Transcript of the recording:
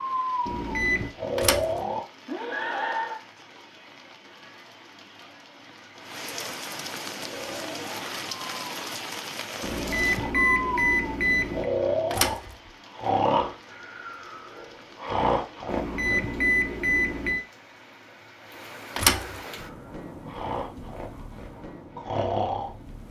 (no speech)